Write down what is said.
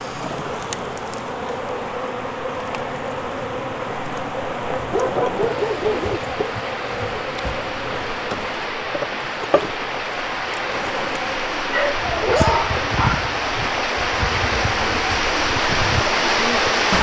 (no speech)